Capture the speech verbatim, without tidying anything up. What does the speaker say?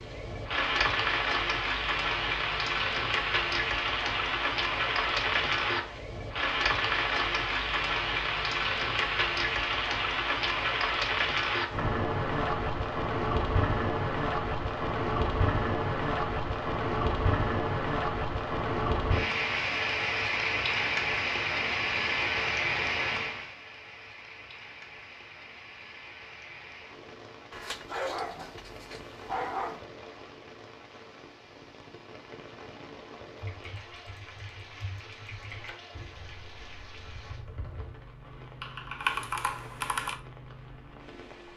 (no speech)